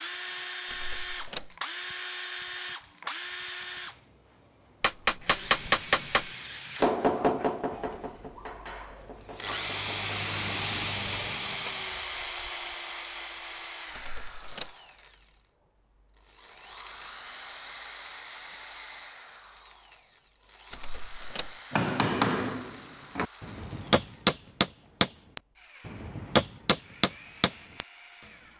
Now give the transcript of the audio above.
(no speech)